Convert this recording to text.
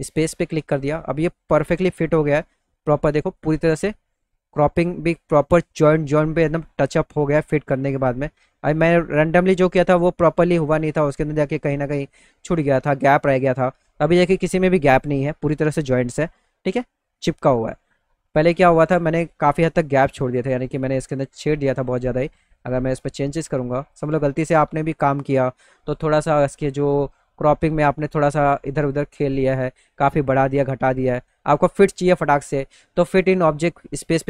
Space पे click कर दिया। अब ये परफेक्टली फिट हो गया है प्रॉपर, देखो पूरी तरह से क्रॉपिंग भी प्रॉपर जॉइंट पे एकदम टचअप हो गया फिट करने के बाद में। अब मैं रैंडमली जो किया था वो प्रॉपरली हुआ नहीं था, उसके अंदर जाके कहीं ना कहीं छूट गया था, गैप रह गया था। अभी देखिए किसी में भी गैप नहीं है, पूरी तरह से जॉइंट्स है, ठीक है, चिपका हुआ है। पहले क्या हुआ था, मैंने काफ़ी हद तक गैप छोड़ दिया था, यानी कि मैंने इसके अंदर छेड़ दिया था बहुत ज़्यादा ही। अगर मैं इस पर चेंजेस करूँगा, समझ लो गलती से आपने भी काम किया तो थोड़ा सा इसके जो क्रॉपिंग में आपने थोड़ा सा इधर उधर खेल लिया है, काफ़ी बढ़ा दिया घटा दिया है, आपको फिट चाहिए फटाक से, तो फिट इन ऑब्जेक्ट स्पेस